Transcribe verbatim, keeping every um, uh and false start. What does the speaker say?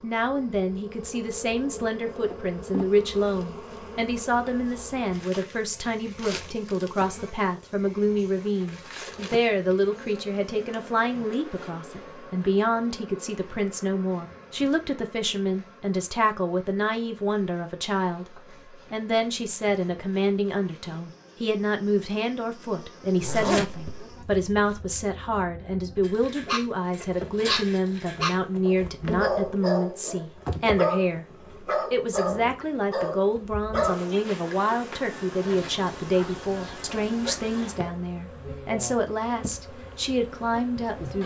Now and then he could see the same slender footprints in the rich loam, and he saw them in the sand where the first tiny brook tinkled across the path from a gloomy ravine. There the little creature had taken a flying leap across it, and beyond he could see the prince no more. She looked at the fisherman and his tackle with the naive wonder of a child, and then she said in a commanding undertone. He had not moved hand or foot, and he said nothing, but his mouth was set hard, and his bewildered blue eyes had a glint in them that the mountaineer did not at the moment see. And her hair. It was exactly like the gold bronze on the wing of a wild turkey that he had shot the day before. Strange things down there. And so at last she had climbed up through